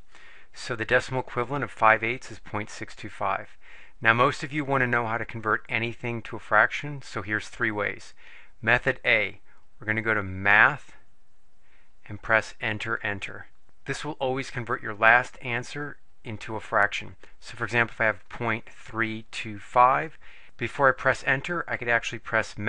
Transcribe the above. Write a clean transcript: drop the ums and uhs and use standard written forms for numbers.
So the decimal equivalent of 5/8 is 0.625. Now most of you want to know how to convert anything to a fraction, so here's 3 ways. Method A, we're going to go to Math and press Enter, Enter. This will always convert your last answer into a fraction. So for example, if I have 0.325, before I press Enter, I could actually press